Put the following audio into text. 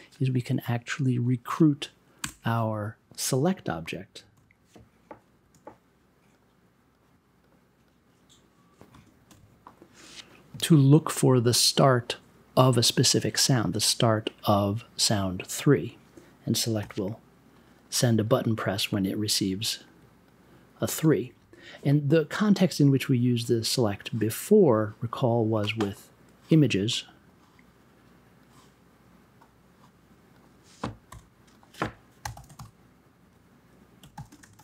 is we can actually recruit our select object. To look for the start of a specific sound, the start of sound 3. And select will send a button press when it receives a 3. And the context in which we used the select before, recall, was with images.